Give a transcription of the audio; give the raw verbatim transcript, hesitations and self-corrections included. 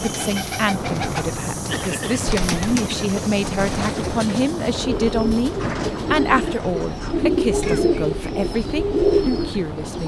could sing anthem could have had, because this young woman, if she had made her attack upon him as she did on me, and after all, a kiss doesn't go for everything, curiously.